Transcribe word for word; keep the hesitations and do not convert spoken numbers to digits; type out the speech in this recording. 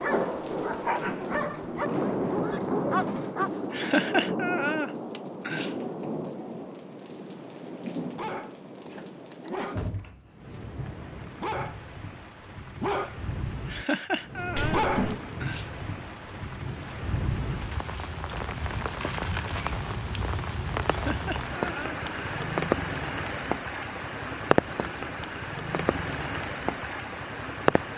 (no speech)